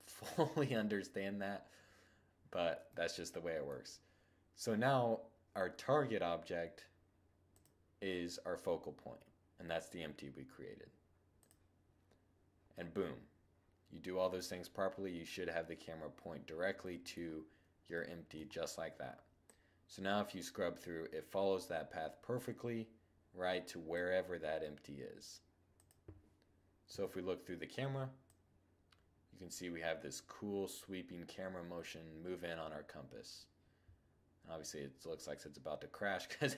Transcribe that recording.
fully understand that, but that's just the way it works. So now our target object is our focal point, and that's the empty we created. And boom, you do all those things properly, you should have the camera point directly to your empty just like that. So now if you scrub through, it follows that path perfectly right to wherever that empty is. So if we look through the camera, you can see we have this cool sweeping camera motion move in on our compass. Obviously it looks like it's about to crash because